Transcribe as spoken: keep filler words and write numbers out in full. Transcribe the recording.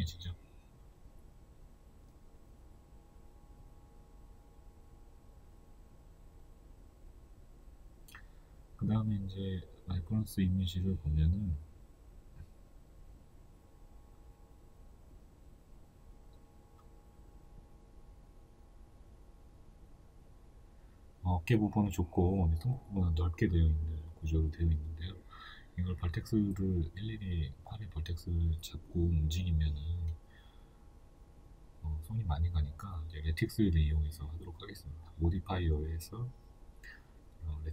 ये चीज़ें। 그 다음에 이제 레퍼런스 이미지를 보면은 어깨 부분은 좁고 손목 부분은 넓게 되어 있는 구조로 되어 있는데요. 이걸 벌텍스를 일일이 팔에 벌텍스를 잡고 움직이면은 어, 손이 많이 가니까 이제 레틱스를 이용해서 하도록 하겠습니다. 모디파이어에서